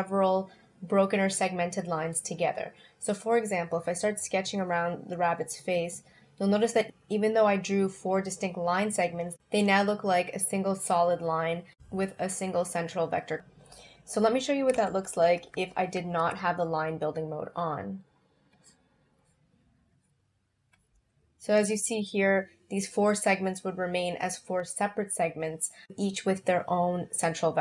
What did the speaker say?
several broken or segmented lines together. So for example, if I start sketching around the rabbit's face, you'll notice that even though I drew 4 distinct line segments, they now look like a single solid line with a single central vector. So let me show you what that looks like if I did not have the line building mode on. So as you see here, these 4 segments would remain as 4 separate segments, each with their own central vector.